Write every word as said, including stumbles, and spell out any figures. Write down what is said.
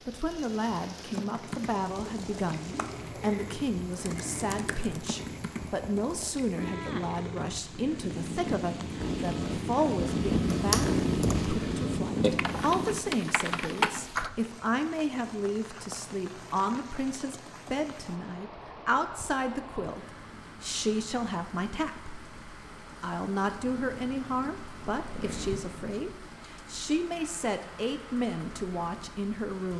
But when the lad came up, the battle had begun, and the king was in a sad pinch. But no sooner had the lad rushed into the thick of it than the foe was being battered and put to flight. All the same, said Boots, if I may have leave to sleep on the prince's bed tonight, outside the quilt, she shall have my tap. I'll not do her any harm, but if she's afraid, she may set eight men to watch in her room